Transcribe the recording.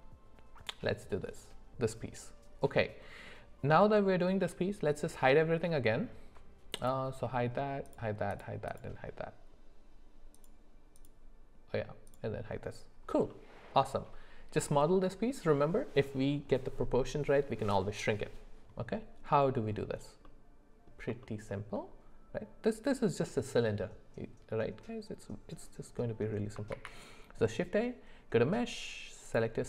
Let's do this piece. Okay, now that we're doing this piece, let's just hide everything again. So hide that, and hide that. Oh yeah, and then hide this. Cool, awesome. Just model this piece. Remember, if we get the proportions right, we can always shrink it. Okay, how do we do this? Pretty simple, right? This is just a cylinder, right guys? It's just going to be really simple. So Shift A, go to Mesh, select your